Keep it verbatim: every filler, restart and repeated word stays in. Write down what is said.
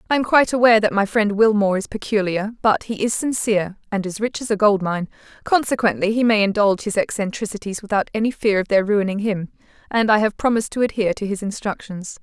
I'm quite aware that my friend Wilmore is peculiar, but he is sincere, and as rich as a gold mine. Consequently, he may indulge his eccentricities without any fear of their ruining him, and I have promised to adhere to his instructions.